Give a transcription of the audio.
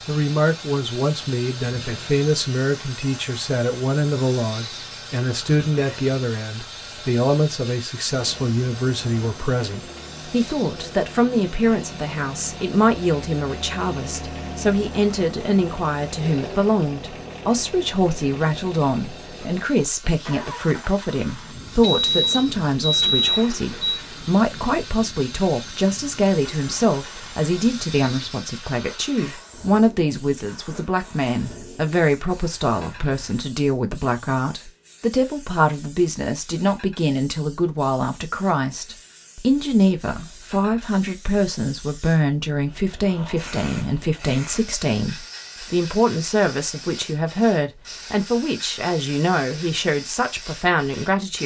The remark was once made that if a famous American teacher sat at one end of a log and a student at the other end, the elements of a successful university were present. He thought that from the appearance of the house it might yield him a rich harvest, so he entered and inquired to whom it belonged. Ostrich Horsey rattled on, and Chris, pecking at the fruit proffered him, thought that sometimes Ostrich Horsey might quite possibly talk just as gaily to himself as he did to the unresponsive Claggett Chew. One of these wizards was a black man, a very proper style of person to deal with the black art. The devil part of the business did not begin until a good while after Christ. In Geneva, 500 persons were burned during 1515 and 1516, the important service of which you have heard, and for which, as you know, he showed such profound ingratitude